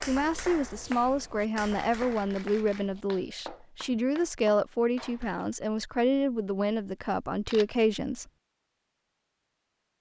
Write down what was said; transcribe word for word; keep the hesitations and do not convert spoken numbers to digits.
Kumasi was the smallest greyhound that ever won the blue ribbon of the leash. She drew the scale at forty-two pounds and was credited with the win of the Cup on two occasions.